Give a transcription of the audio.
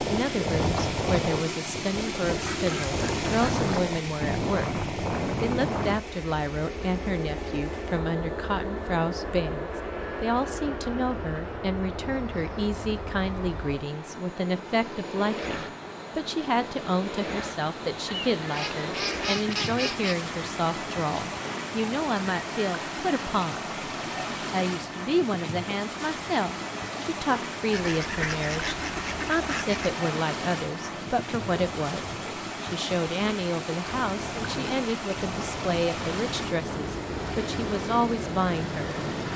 In other rooms, where there was a spinning for spindles, girls and women were at work. They looked after Lyra and her nephew from under cotton frowsed bangs. They all seemed to know her, and returned her easy, kindly greetings with an effect of liking; but she had to own to herself that she did like her, and enjoyed hearing her soft drawl. "You know I might feel put upon. I used to be one of the hands myself." She talked freely of her marriage, not as if it were like others, but for what it was. She showed Annie over the house, and she ended with a display of the rich dresses which he was always buying her.